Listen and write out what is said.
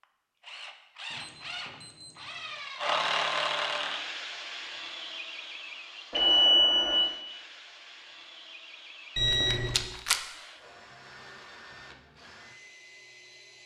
(no speech)